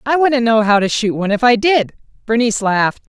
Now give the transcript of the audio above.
I wouldn't know how to shoot one if I did. Bernice laughed.